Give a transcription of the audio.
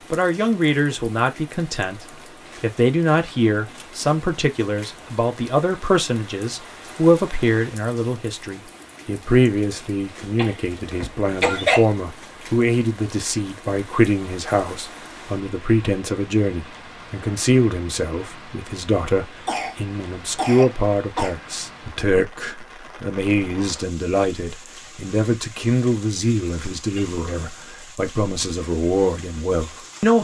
But our young readers will not be content if they do not hear some particulars about the other personages who have appeared in our little history. He had previously communicated his plan to the former, who aided the deceit by quitting his house under the pretense of a journey, and concealed himself with his daughter in an obscure part of Paris. The Turk, amazed and delighted, endeavored to kindle the zeal of his deliverer by promises of reward and wealth.